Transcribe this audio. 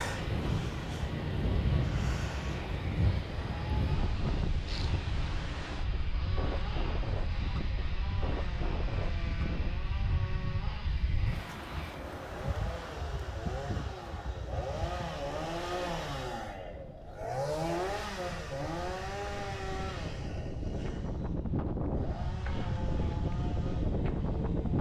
(no speech)